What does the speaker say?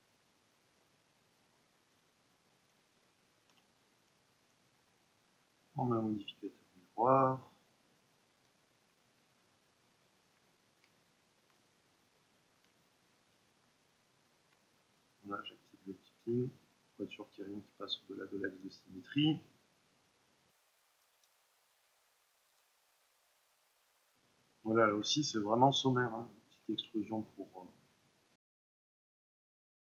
On met un modificateur miroir. Là, j'active le clipping pour être sûr qu'il n'y a rien qui passe au-delà de l'axe de symétrie. Voilà, là aussi, c'est vraiment sommaire, hein. Petite extrusion pour